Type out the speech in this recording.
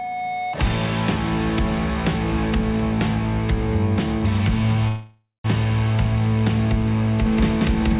(no speech)